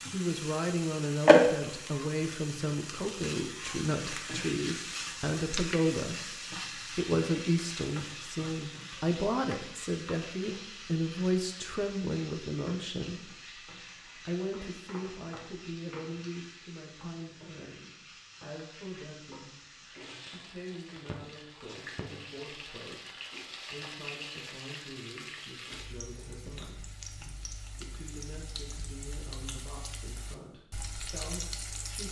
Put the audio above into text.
he was riding on an elephant away from some coconut trees and a pagoda. It was an Eastern scene. "I bought it," said Becky, in a voice trembling with emotion. "I went to see if I could be of any use to my kind friend. As for Becky, she came into Mother's Court for the fourth place in front of the fine British, Mrs. Rose Hazan. The two domestics being on the box in front. So she